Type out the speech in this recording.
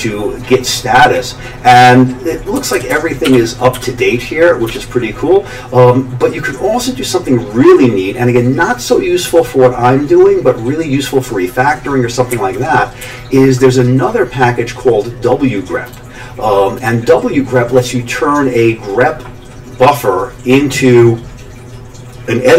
to get status, and it looks like everything is up to date here, which is pretty cool. But you could also do something really neat, and again, not so useful for what I'm doing, but really useful for refactoring or something like that, is there's another package called wgrep. And wgrep lets you turn a grep buffer into an